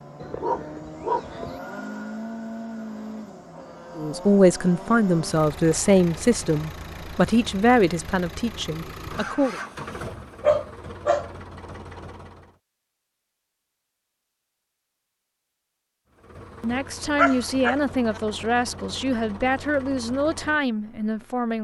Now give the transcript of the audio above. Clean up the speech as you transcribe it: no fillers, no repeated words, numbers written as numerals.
Always confined themselves to the same system, but each varied his plan of teaching according. Next time you see anything of those rascals, you had better lose no time in informing